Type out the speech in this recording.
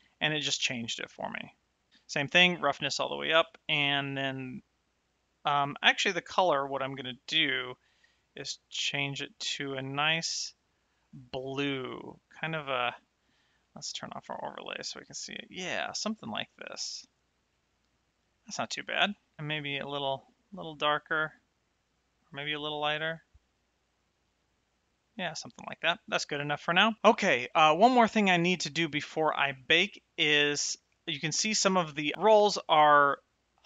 and it just changed it for me. Same thing, roughness all the way up, and then actually the color, what I'm going to do is change it to a nice blue, kind of a, let's turn off our overlay so we can see it. Yeah, something like this. That's not too bad. And maybe a little darker, or maybe a little lighter. Yeah, something like that. That's good enough for now. Okay, one more thing I need to do before I bake is, you can see some of the rolls are